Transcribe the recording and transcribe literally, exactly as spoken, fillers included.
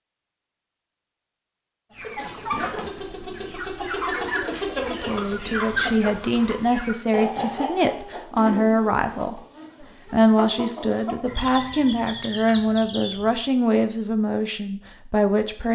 to which she had deemed it necessary to submit on her arrival. And while she stood, the past came back to her in one of those rushing waves of emotion by which